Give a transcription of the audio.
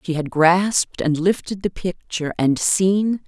He had grasped and lifted the picture and seen